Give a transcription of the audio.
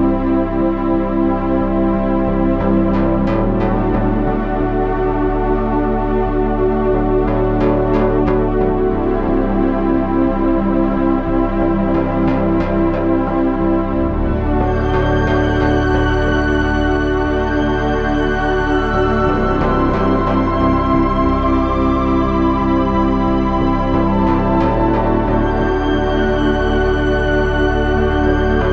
(no speech)